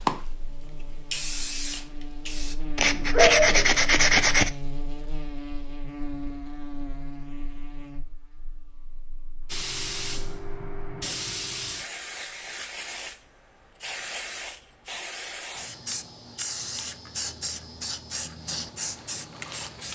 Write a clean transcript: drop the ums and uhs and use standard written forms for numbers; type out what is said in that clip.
(no speech)